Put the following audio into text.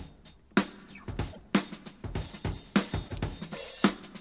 (no speech)